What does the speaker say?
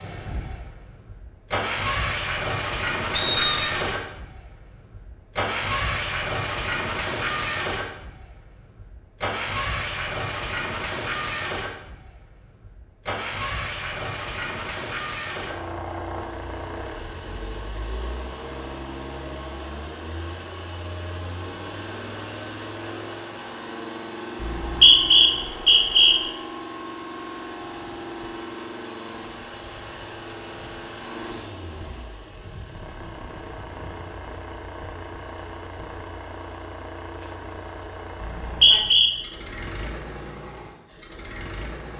(no speech)